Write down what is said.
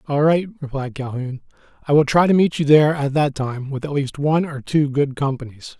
"All right," replied Calhoun. "I will try to meet you there at that time with at least 1 or 2 good companies."